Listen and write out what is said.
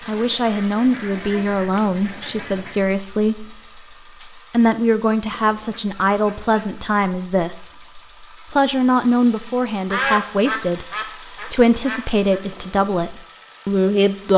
I wish I had known that you would be here alone, she said seriously, and that we were going to have such an idle, pleasant time as this. Pleasure not known beforehand is half wasted. To anticipate it is to double it.